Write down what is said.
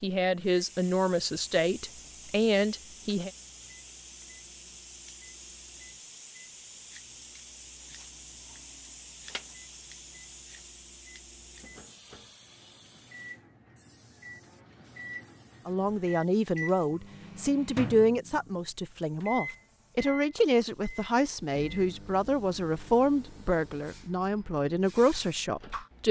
He had his enormous estate, and he had along the uneven road seemed to be doing its utmost to fling him off. It originated with the housemaid whose brother was a reformed burglar now employed in a grocer's shop.